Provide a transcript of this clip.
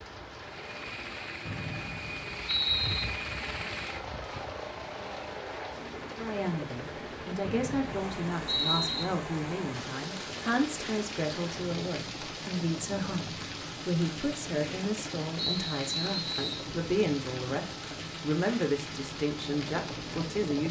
这样的。And I guess I've brought enough to last well through a mealtime. Hans ties Gretel to a rope and leads her home, where he puts her in a stall and ties her up. The beans all right. Remember this distinction, Jack, for 'tis a